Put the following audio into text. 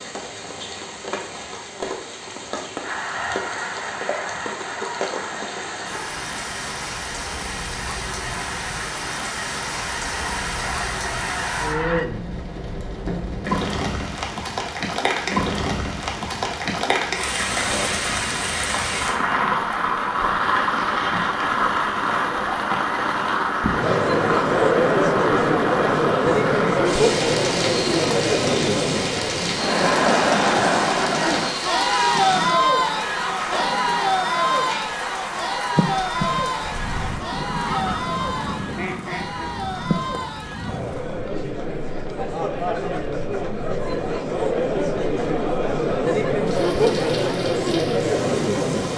(no speech)